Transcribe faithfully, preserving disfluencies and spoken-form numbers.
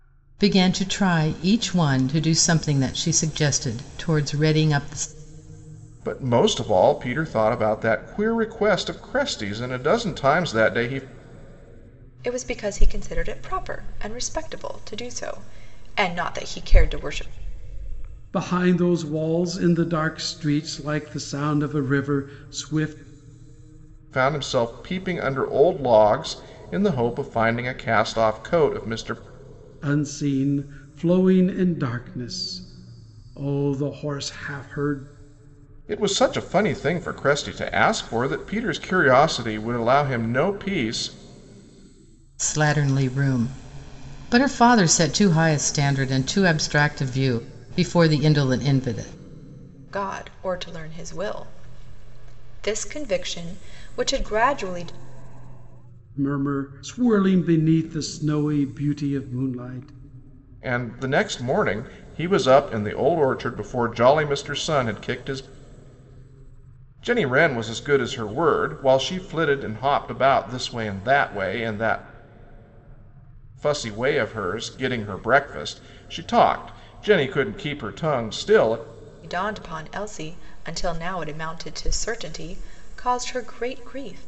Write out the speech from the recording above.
began to try, each one, to do something that she suggested towards readying up the... But most of all Peter thought about that queer request of Cresty's, and a dozen times that day he... It was because he considered it proper and respectable to do so, and not that he cared to worship. Behind those walls, in the dark streets, like the sound of a river swift... found himself peeping under old logs in the hope of finding a cast-off coat of Mister unseen, flowing in darkness. Oh, the hoarse half-heard... It was such a funny thing for Cresty to ask for that Peter's curiosity would allow him no peace. Slatternly room. But her father set too high a standard and too abstract a view before the indolent invalid. God, or to learn his will. This conviction, which had gradually... murmur swirling beneath the snowy beauty of moonlight. And the next morning he was up in the old orchard before jolly Mister Sun had kicked his... Jenny Wren was as good as her word, while she flitted and hopped about this way and that way in that fussy way of hers, getting her breakfast. She talked. Jenny couldn't keep her tongue still. It dawned upon Elsie, until now it amounted to certainty, caused her great grief.